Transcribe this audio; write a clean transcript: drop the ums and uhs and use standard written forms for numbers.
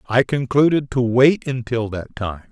I concluded to wait until that time.